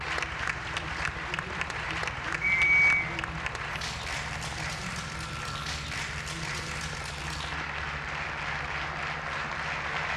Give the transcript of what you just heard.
(no speech)